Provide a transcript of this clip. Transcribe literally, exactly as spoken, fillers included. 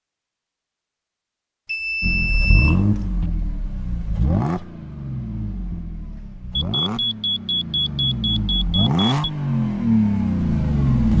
(no speech)